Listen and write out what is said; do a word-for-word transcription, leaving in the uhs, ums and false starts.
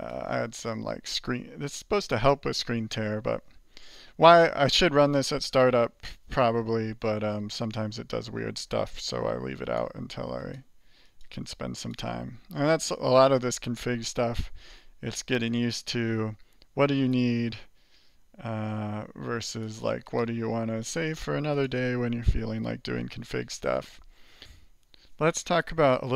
uh, add some like screen. It's supposed to help with screen tear, but why I should run this at startup probably, but um, sometimes it does weird stuff, so I leave it out until I can spend some time. And that's a lot of this config stuff. It's getting used to what do you need uh, versus like what do you want to save for another day when you're feeling like doing config stuff. Let's talk about a little